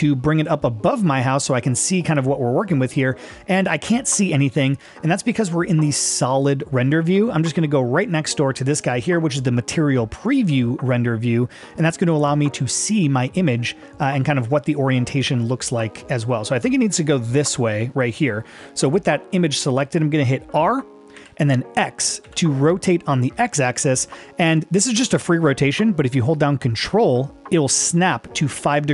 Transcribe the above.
to bring it up above my house so I can see kind of what we're working with here, and I can't see anything, and that's because we're in the solid render view. I'm just going to go right next door to this guy here, which is the material preview render view, and that's going to allow me to see my image and kind of what the orientation looks like as well. So I think it needs to go this way right here. So with that image selected, I'm going to hit R and then X to rotate on the X-axis, and this is just a free rotation, but if you hold down Control, it'll snap to 5 degrees